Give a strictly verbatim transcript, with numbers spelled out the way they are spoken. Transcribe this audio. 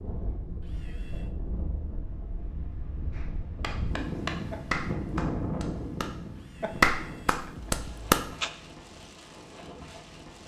(no speech)